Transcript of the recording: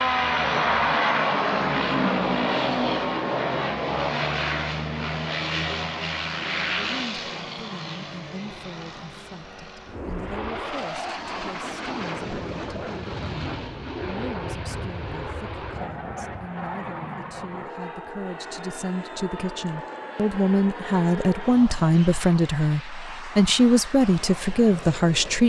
Had the courage to descend to the kitchen. The old woman had at one time befriended her, and she was ready to forgive the harsh treatment